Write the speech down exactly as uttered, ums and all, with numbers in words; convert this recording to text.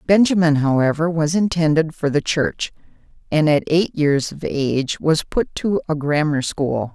Benjamin, however, was intended for the church, and at eight years of age was put to a grammar school.